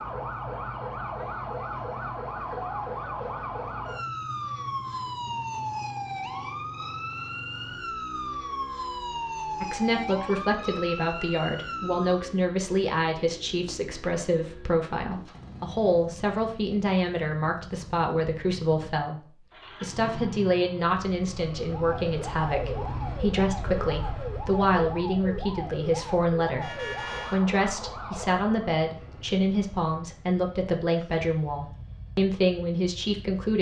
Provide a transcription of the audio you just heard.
Axeneff looked reflectively about the yard, while Noakes nervously eyed his chief's expressive profile. A hole, several feet in diameter, marked the spot where the crucible fell. The stuff had delayed not an instant in working its havoc. He dressed quickly, the while reading repeatedly his foreign letter. When dressed, he sat on the bed, chin in his palms, and looked at the blank bedroom wall. Same thing when his chief concluded